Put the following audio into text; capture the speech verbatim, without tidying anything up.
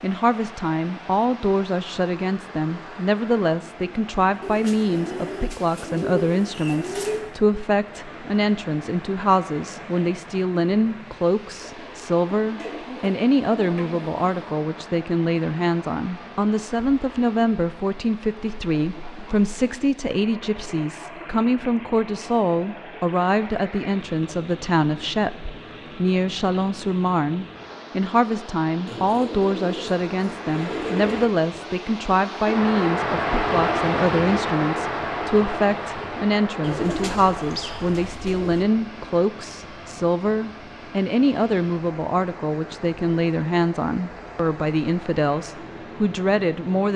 In harvest time, all doors are shut against them. Nevertheless, they contrive by means of picklocks and other instruments to effect an entrance into houses when they steal linen, cloaks, silver, and any other movable article which they can lay their hands on. On the seventh of November fourteen fifty-three, from sixty to eighty gypsies, coming from Court de Sol, arrived at the entrance of the town of Cheppes, near Chalon-sur-Marne. In harvest time, all doors are shut against them. Nevertheless, they contrive by means of picklocks and other instruments to effect an entrance into houses when they steal linen, cloaks, silver, and any other movable article which they can lay their hands on, or by the infidels, who dreaded more